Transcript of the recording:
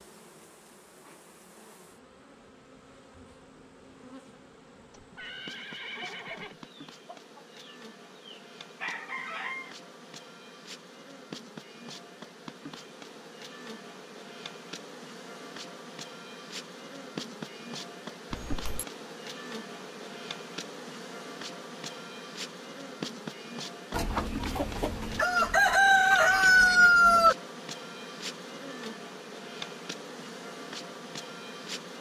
(no speech)